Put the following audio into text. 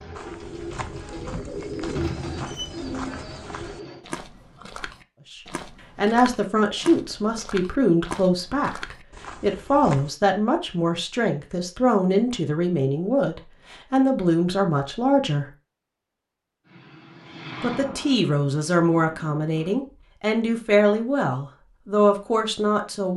And as the front shoots must be pruned close back, it follows that much more strength is thrown into the remaining wood, and the blooms are much larger. But the tea roses are more accommodating and do fairly well, though of course not so